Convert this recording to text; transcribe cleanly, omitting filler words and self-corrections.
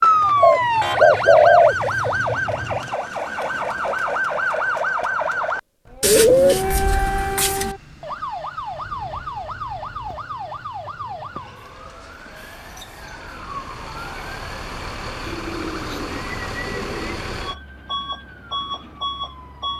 (no speech)